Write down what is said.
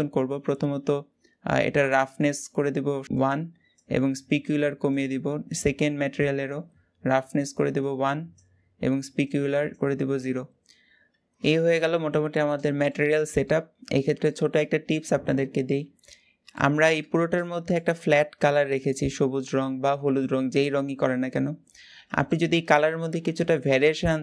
করব প্রথমত এটা রাফনেস করে দেব 1 এবং স্পিকুলার কমিয়ে দিব সেকেন্ড ম্যাটেরিয়ালেরও রাফনেস করে দেব 1 এবং স্পিকুলার করে দেব 0 এই হয়ে গেল মোটামুটি আমাদের ম্যাটেরিয়াল সেটআপ এই ক্ষেত্রে ছোট একটা টিপস আপনাদেরকে দেই আমরা এই পুরোটার মধ্যে একটা ফ্ল্যাট কালার রেখেছি সবুজ রং বা হলুদ রং যেই রঙই করে না কেন আপনি যদি এই কালারের মধ্যে কিছুটা ভ্যারিয়েশন